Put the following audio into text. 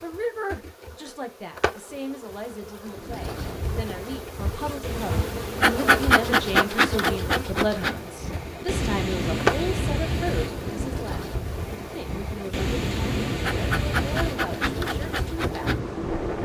The river, just like that, the same as Eliza did in the play. Then I leaped from puddle to puddle, and looking at the Jane for Sylvie like the blood ones. This time it was a whole set of furs for Mrs. Ladd. I think we can remember the time we